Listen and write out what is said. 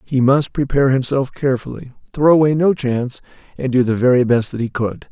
He must prepare himself carefully, throw away no chance, and do the very best that he could.